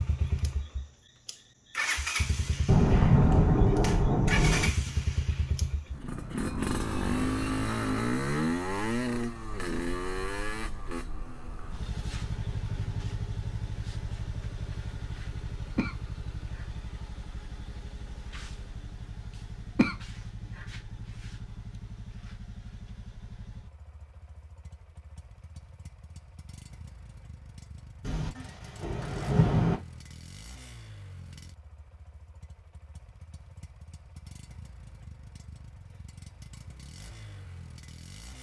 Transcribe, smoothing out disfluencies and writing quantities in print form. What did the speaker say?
(no speech)